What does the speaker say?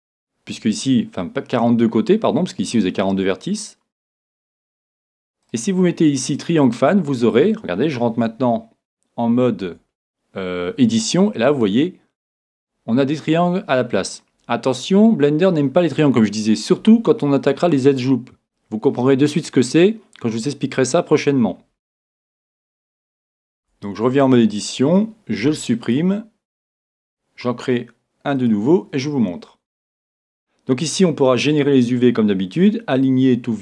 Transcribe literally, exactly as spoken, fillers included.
puisque ici, enfin quarante-deux côtés, pardon, parce qu'ici vous avez quarante-deux vertices. Et si vous mettez ici triangle fan, vous aurez, regardez, je rentre maintenant en mode euh, édition, et là vous voyez, on a des triangles à la place. Attention, Blender n'aime pas les triangles, comme je disais, surtout quand on attaquera les edge loops. Vous comprendrez de suite ce que c'est quand je vous expliquerai ça prochainement. Donc je reviens en mode édition, je le supprime, j'en crée un de nouveau et je vous montre. Donc ici on pourra générer les U V comme d'habitude, aligner tout